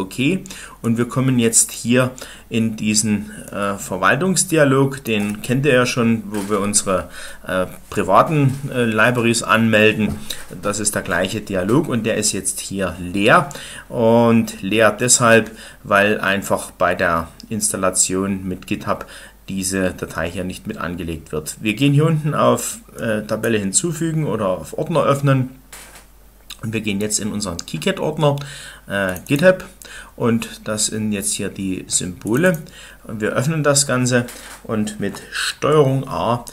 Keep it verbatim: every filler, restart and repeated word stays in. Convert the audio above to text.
Okay, und wir kommen jetzt hier in diesen äh, Verwaltungsdialog, den kennt ihr ja schon, wo wir unsere äh, privaten äh, Libraries anmelden. Das ist der gleiche Dialog und der ist jetzt hier leer und leer deshalb, weil einfach bei der Installation mit GitHub diese Datei hier nicht mit angelegt wird. Wir gehen hier unten auf äh, Tabelle hinzufügen oder auf Ordner öffnen. Und wir gehen jetzt in unseren KiCad-Ordner äh, GitHub und das sind jetzt hier die Symbole. Und wir öffnen das Ganze und mit Steuerung A